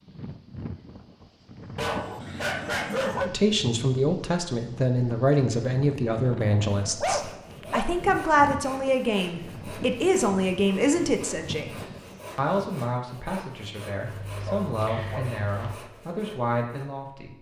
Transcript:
Quotations from the Old Testament than in the writings of any of the other evangelists. I think I'm glad it's only a game. It is only a game, isn't it, said Jake. Miles and miles of passages are there, some low and narrow, others wide and lofty.